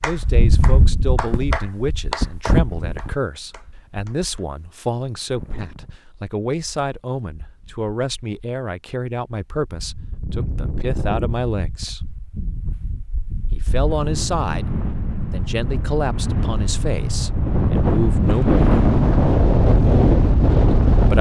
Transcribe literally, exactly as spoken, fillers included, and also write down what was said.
Those days folks still believed in witches and trembled at a curse, and this one falling so pat, like a wayside omen, to arrest me ere I carried out my purpose, took the pith out of my legs. He fell on his side, then gently collapsed upon his face, and moved no more.